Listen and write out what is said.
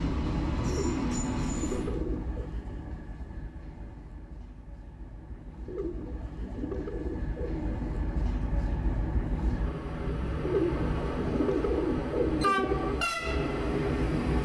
(no speech)